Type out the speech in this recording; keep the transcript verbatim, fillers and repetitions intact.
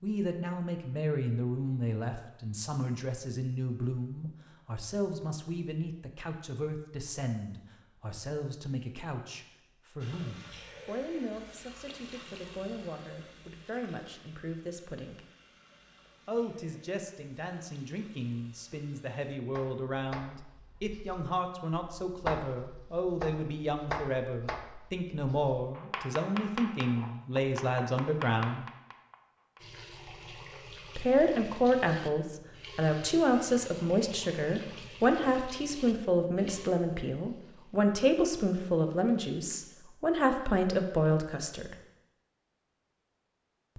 We that now make merry in the room they left, in summer dresses in new bloom, ourselves must we beneath the couch of earth descend, ourselves to make a couch for whom? Boiling milk substituted for the boiling water would very much improve this pudding. Oh, 'tis jesting, dancing, drinking, spins the heavy world around. If young hearts were not so clever, oh, they would be young forever. Think no more, 'tis only thinking lays lads underground. Pared and cored apples, allow two ounces of moist sugar, one half teaspoonful of minced lemon peel, one tablespoonful of lemon juice, one half pint of boiled custard.